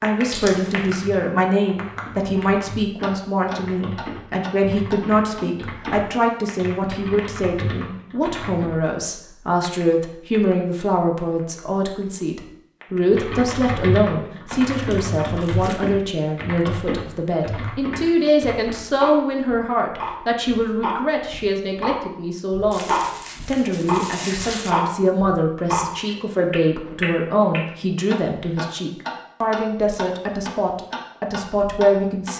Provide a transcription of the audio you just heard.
I whispered into his ear my name, that he might speak once more to me, and when he could not speak, I tried to say what he would say to me. "What Homer Rose?" asked Ruth, humoring the flower poet's odd conceit. Ruth, thus left alone, seated herself on the one other chair near the foot of the bed. "In 2 days I can so win her heart that she will regret she has neglected me so long." Tenderly, as we sometimes see a mother press the cheek of her babe to her own, he drew them to his cheek. "Carving desert at a spot where we could